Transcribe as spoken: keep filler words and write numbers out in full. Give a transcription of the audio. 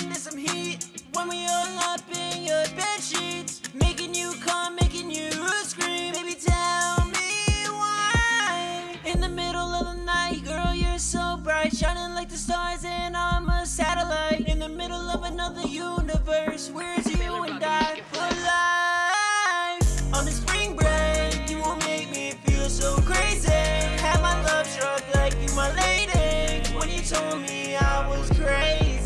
There's some heat when we all up in your bed sheets, making you come, making you scream. Baby, tell me why. In the middle of the night, girl, you're so bright, shining like the stars and I'm a satellite. In the middle of another universe, where's you and I alive? On the spring break, you will make me feel so crazy. Have my love struck like you my lady, when you told me I was crazy.